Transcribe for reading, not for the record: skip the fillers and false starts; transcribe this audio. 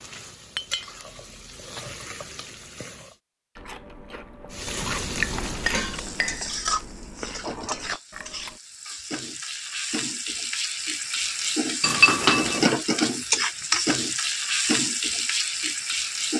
(no speech)